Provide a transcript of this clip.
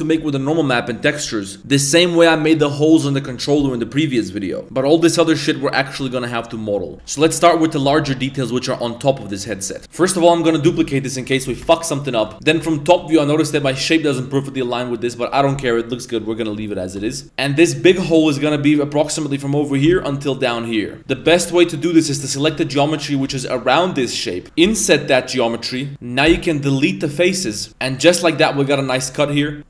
to make with a normal map and textures, the same way I made the holes in the controller in the previous video. But all this other shit we're actually gonna have to model. So let's start with the larger details which are on top of this headset. First of all, I'm gonna duplicate this in case we fuck something up. Then from top view, I noticed that my shape doesn't perfectly align with this, but I don't care, it looks good, we're gonna leave it as it is. And this big hole is gonna be approximately from over here until down here. The best way to do this is to select the geometry which is around this shape, inset that geometry. Now you can delete the faces, and just like that we got a nice cut here.